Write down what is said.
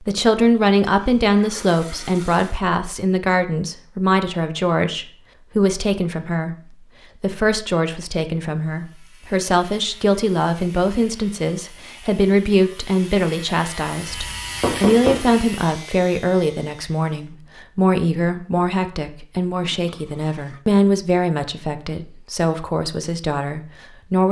The children running up and down the slopes and broad paths in the gardens reminded her of George, who was taken from her. The first George was taken from her. Her selfish, guilty love in both instances had been rebuked and bitterly chastised. Amelia found him up very early the next morning, more eager, more hectic, and more shaky than ever. The man was very much affected, so of course was his daughter, nor